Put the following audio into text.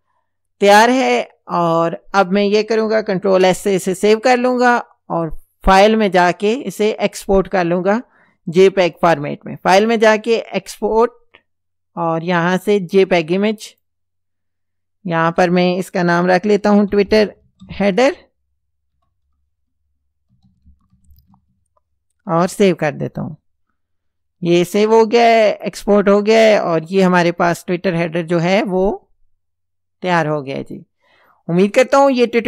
तैयार है। और अब मैं ये करूँगा, कंट्रोल एस से इसे सेव कर लूँगा और फाइल में जाके इसे एक्सपोर्ट कर लूँगा JPEG फॉर्मेट में। फाइल में जाके एक्सपोर्ट और यहाँ से JPEG इमेज, यहाँ पर मैं इसका नाम रख लेता हूँ ट्विटर हेडर और सेव कर देता हूँ। ये सेव हो गया है, एक्सपोर्ट हो गया है और ये हमारे पास ट्विटर हेडर जो है वो तैयार हो गया है जी। उम्मीद करता हूँ ये